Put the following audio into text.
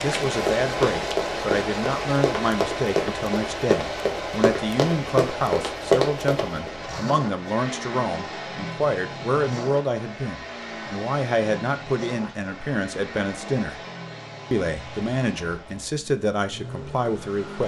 This was a bad break, but I did not learn of my mistake until next day, when at the Union Club house several gentlemen, among them Lawrence Jerome, inquired where in the world I had been, and why I had not put in an appearance at Bennett's dinner. The manager insisted that I should comply with the request.